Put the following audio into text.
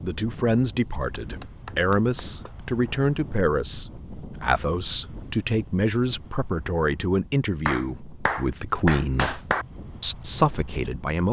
The two friends departed, Aramis to return to Paris, Athos to take measures preparatory to an interview with the Queen. Suffocated by emotion.